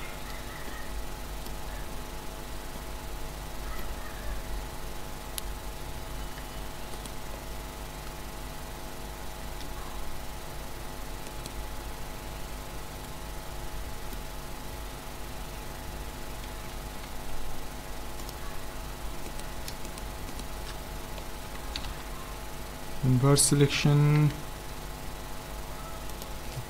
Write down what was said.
Inverse selection,